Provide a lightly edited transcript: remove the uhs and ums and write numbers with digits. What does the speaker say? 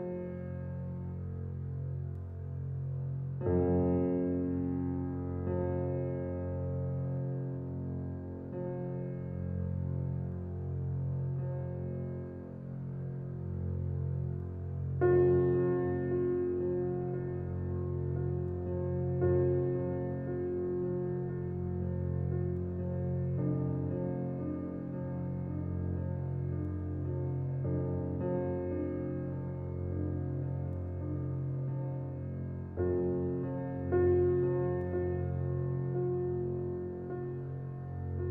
(no speech)